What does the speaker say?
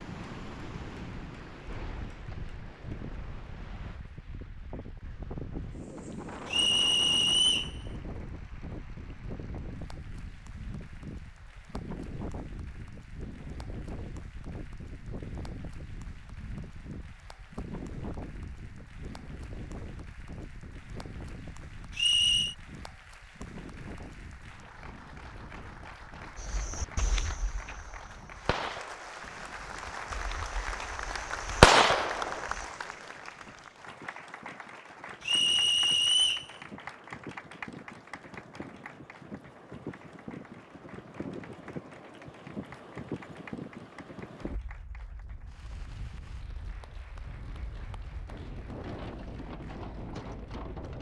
(no speech)